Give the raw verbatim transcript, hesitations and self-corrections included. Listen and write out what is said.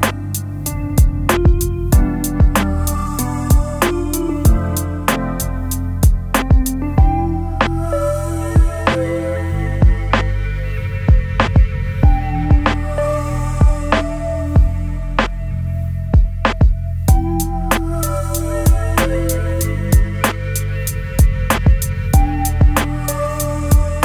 (no speech)